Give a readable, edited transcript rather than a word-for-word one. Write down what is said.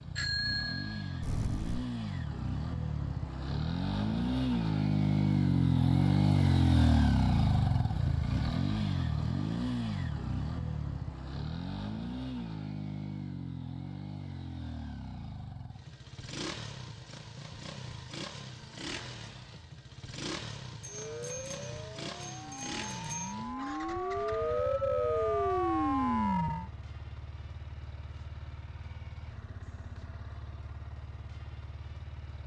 (no speech)